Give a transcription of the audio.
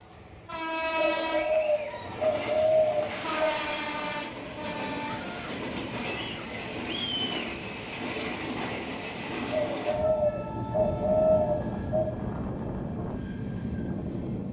(no speech)